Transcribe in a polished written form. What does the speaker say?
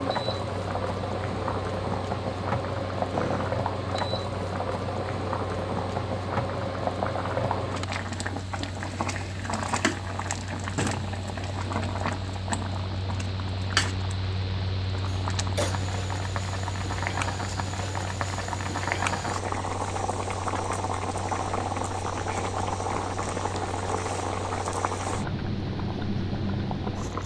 (no speech)